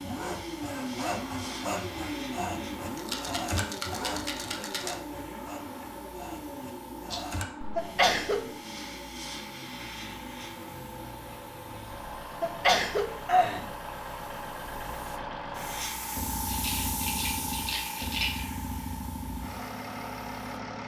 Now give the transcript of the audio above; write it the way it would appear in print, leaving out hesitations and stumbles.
(no speech)